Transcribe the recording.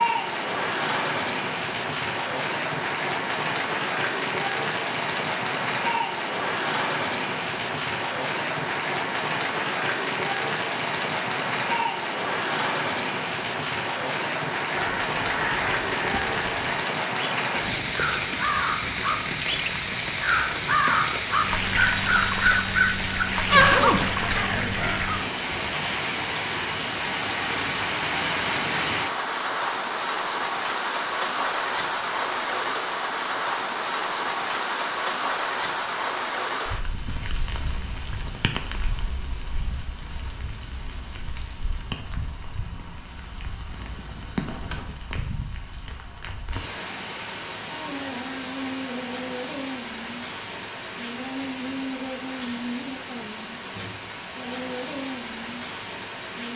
(no speech)